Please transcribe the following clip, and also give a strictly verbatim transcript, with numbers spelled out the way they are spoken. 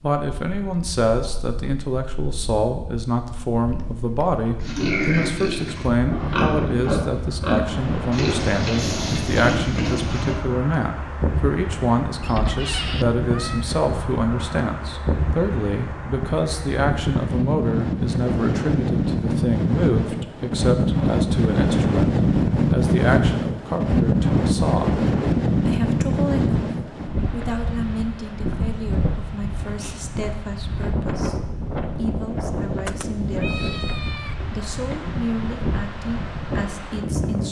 But if anyone says that the intellectual soul is not the form of the body, he must first explain how it is that this action of understanding is the action of this particular man, for each one is conscious that it is himself who understands. Thirdly, because the action of a motor is never attributed to the thing moved, except as to an instrument, as the action of a carpenter to a saw. I have trouble enough without lamenting the failure of my first steadfast purpose, evils arising therefrom, the soul merely acting as its instrument.